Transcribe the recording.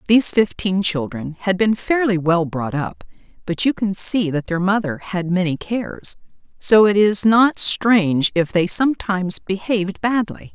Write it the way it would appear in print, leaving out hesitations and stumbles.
These 15 children had been fairly well brought up, but you can see that their mother had many cares. So it is not strange if they sometimes behaved badly.